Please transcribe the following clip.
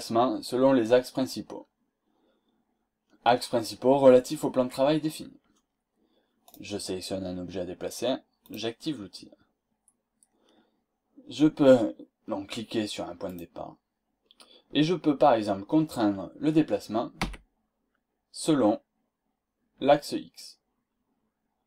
selon les axes principaux. Axes principaux relatifs au plan de travail défini. Je sélectionne un objet à déplacer, j'active l'outil. Je peux donc cliquer sur un point de départ, et je peux par exemple contraindre le déplacement selon l'axe X.